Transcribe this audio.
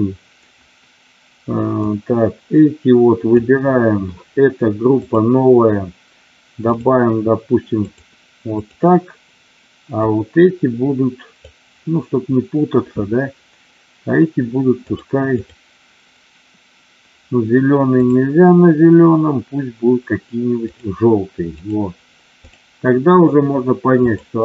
Так, эти вот выбираем. Это группа новая. Добавим, допустим, вот так. А вот эти будут, ну, чтобы не путаться, да. А эти будут, пускай, ну, зеленые нельзя на зеленом, пусть будут какие-нибудь желтые. Вот. Тогда уже можно понять, что